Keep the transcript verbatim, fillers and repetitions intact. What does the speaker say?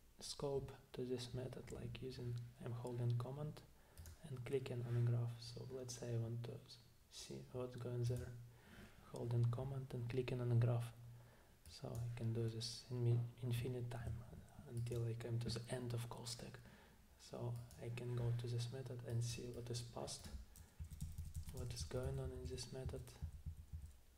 scope to this method, like using, I'm holding command and clicking on a graph. So let's say I want to see what's going there, holding command and clicking on a graph. So I can do this in infinite time until I come to the end of call stack. So I can go to this method and see what is passed, what is going on in this method.